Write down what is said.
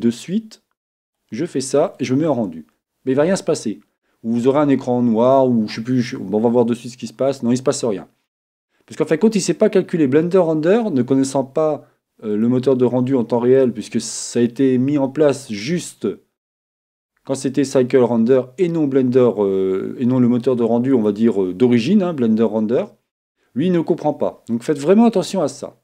de suite, je fais ça et je me mets en rendu. Mais il ne va rien se passer. Vous aurez un écran noir ou je ne sais plus, on va voir de suite ce qui se passe. Non, il ne se passe rien. Parce qu'en fin de compte, il ne sait pas calculer Blender Render, ne connaissant pas le moteur de rendu en temps réel, puisque ça a été mis en place juste quand c'était Cycle Render et non Blender, et non le moteur de rendu, on va dire, d'origine, hein, Blender Render. Lui, il ne comprend pas. Donc faites vraiment attention à ça.